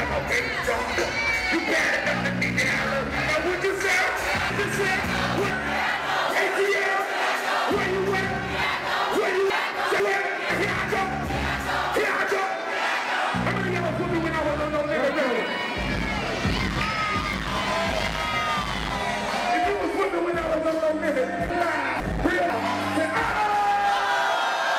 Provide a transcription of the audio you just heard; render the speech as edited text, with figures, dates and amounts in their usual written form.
(no speech)